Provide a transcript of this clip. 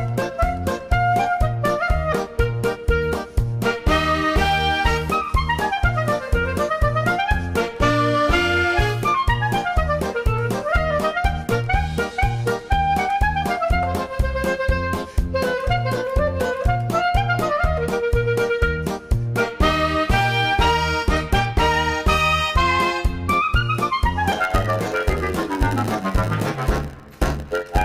(no speech)